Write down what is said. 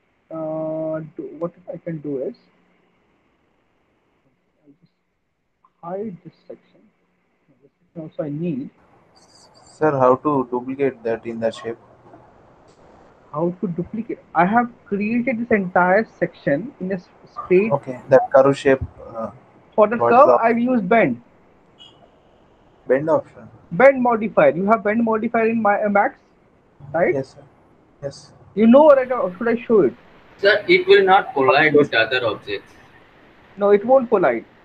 What I can do is I'll just hide this section. This section also I need. Sir, how to duplicate that in the shape? How to duplicate? I have created this entire section in a straight. Okay, that curve shape. For the curve, I've used bend. Bend option. Bend modifier. You have bend modifier in my Max, right? Yes, sir. Yes. You know, right? Or should I show it? Sir, it will not collide with other objects. No, it won't collide.